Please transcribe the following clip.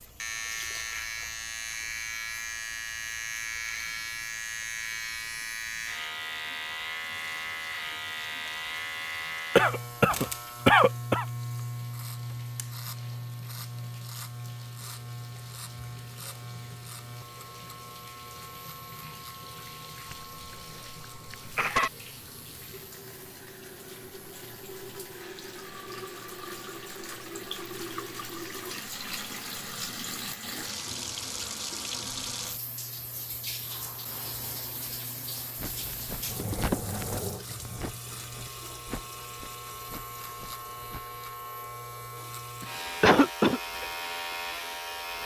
(no speech)